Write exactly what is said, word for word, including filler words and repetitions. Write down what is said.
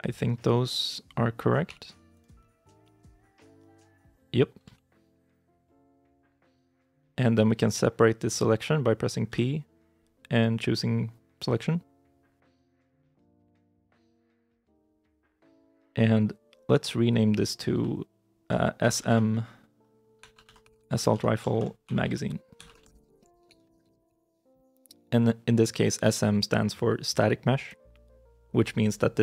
I think those are correct. Yep. And then we can separate this selection by pressing P and choosing selection. And let's rename this to uh, S M Assault Rifle Magazine. And in this case, S M stands for static mesh, which means that this